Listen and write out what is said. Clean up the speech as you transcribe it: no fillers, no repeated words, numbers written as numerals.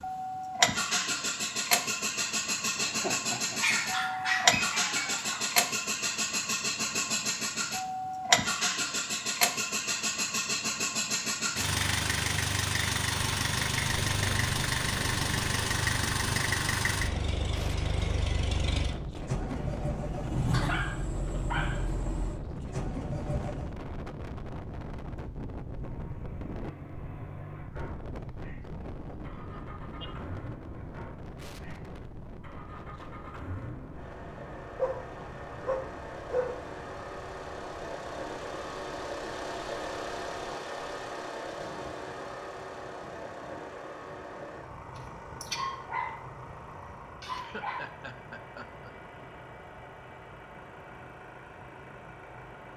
(no speech)